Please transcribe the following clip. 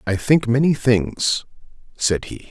"I think many things," said he.